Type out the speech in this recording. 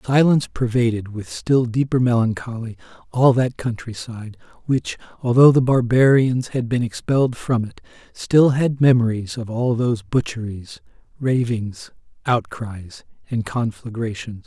Silence pervaded with still deeper melancholy all that countryside, which, although the barbarians had been expelled from it, still had memories of all those butcheries, ravings, outcries, and conflagrations.